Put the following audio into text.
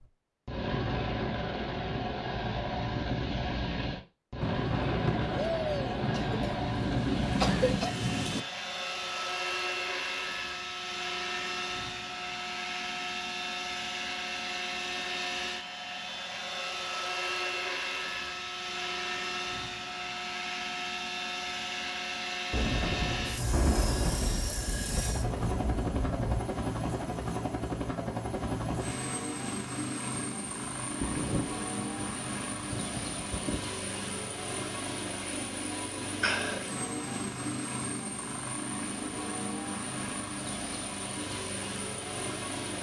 (no speech)